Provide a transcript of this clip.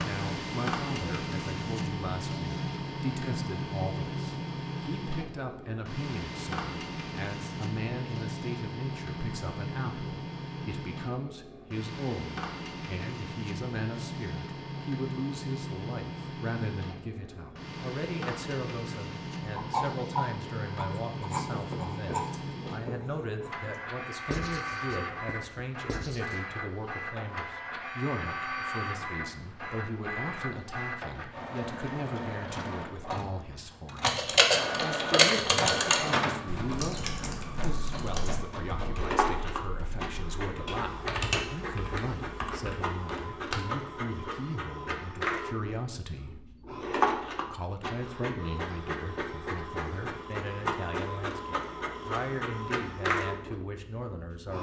Now, my father, as I told you last week, detested all this. He picked up an opinion, sir, as a man in a state of nature picks up an apple. It becomes his own, and if he is a man of spirit, he would lose his life rather than give it up. Already at Saragossa, and several times during my walking south from thence, I had noted that what the Spaniards did had a strange affinity to the work of Flanders. Yorick, for this reason, though he would often attack him, yet could never bear to do it with all his force. As for Nicholas, really loved her, as well as the preoccupied state of her affections would allow. I could like, said my mother, to look through the keyhole out of curiosity. Call it by its right name, my dear, said my father. In an Italian landscape. Drier indeed than that to which northerners are